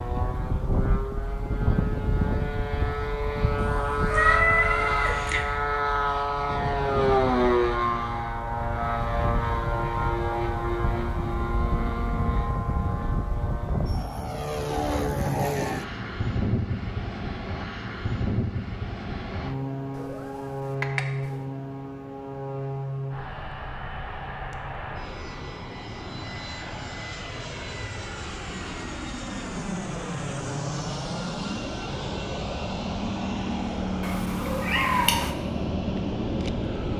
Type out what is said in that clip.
(no speech)